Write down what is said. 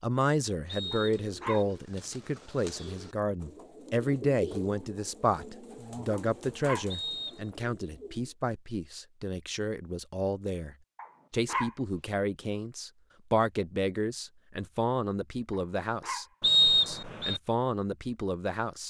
A miser had buried his gold in a secret place in his garden. Every day he went to this spot, dug up the treasure, and counted it piece by piece to make sure it was all there. Chase people who carry canes, bark at beggars, and fawn on the people of the house.